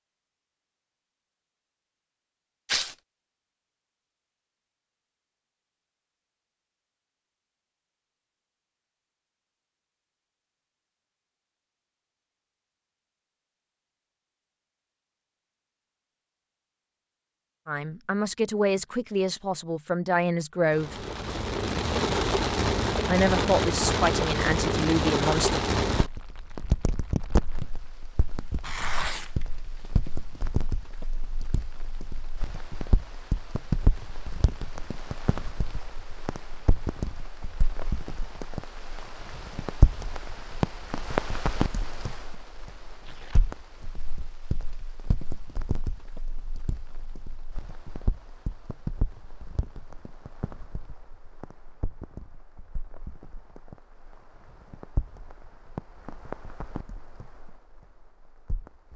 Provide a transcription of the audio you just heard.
I must get away as quickly as possible from Diana's Grove. I never thought this was fighting an antediluvian monster.